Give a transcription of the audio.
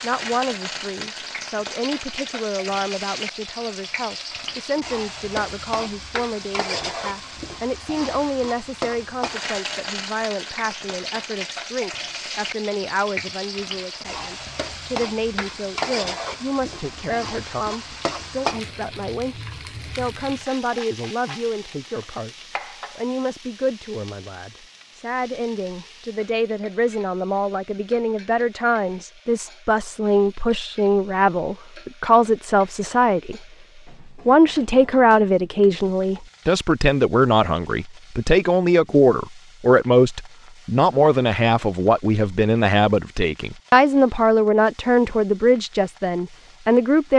Not one of the three felt any particular alarm about Mr. Tulliver's health. The Simpsons did not recall his former days with the pack, and it seemed only a necessary consequence that his violent passion and effort of strength, after many hours of unusual excitement, should have made him so ill. You must take care of her, Tom. Don't you fret, my wench. There'll come somebody who will love you and take your part, and you must be good to her, my lad. Sad ending to the day that had risen on them all like a beginning of better times, this bustling, pushing rabble that calls itself society. One should take her out of it occasionally. Just pretend that we're not hungry, but take only a quarter, or at most, not more than a half of what we have been in the habit of taking. Eyes in the parlor were not turned toward the bridge just then, and the group there